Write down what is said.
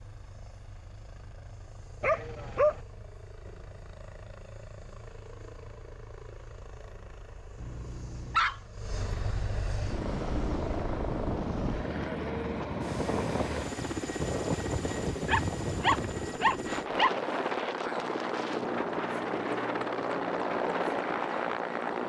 (no speech)